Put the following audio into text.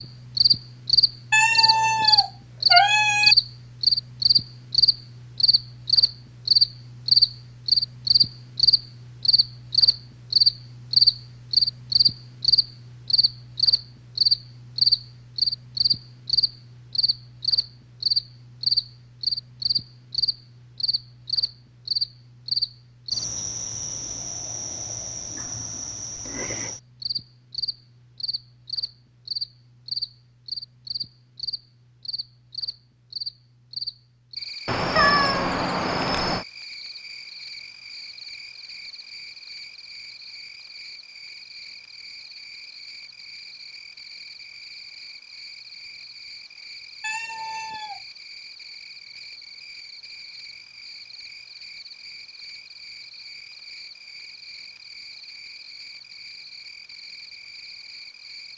(no speech)